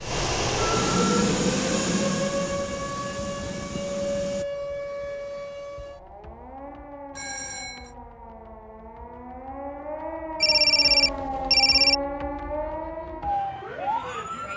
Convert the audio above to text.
(no speech)